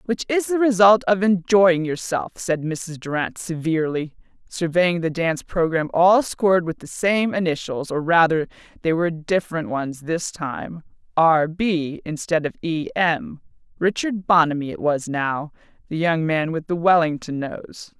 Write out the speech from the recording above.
"Which is the result of enjoying yourself," said Mrs. Durant severely, surveying the dance program, all scored with the same initials, or rather, they were different ones this time. R.B. instead of E.M. Richard Bonamy it was now, the young man with the Wellington nose.